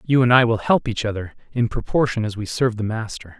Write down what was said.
You and I will help each other in proportion as we serve the Master.